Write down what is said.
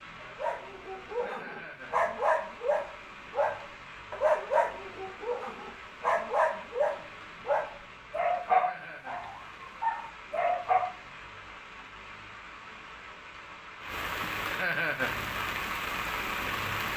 (no speech)